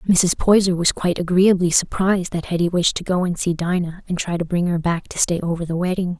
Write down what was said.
Mrs. Poyser was quite agreeably surprised that Hetty wished to go and see Dinah and try to bring her back to stay over the wedding.